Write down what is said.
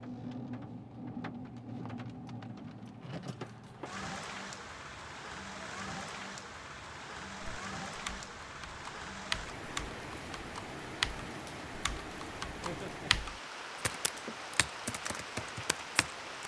(no speech)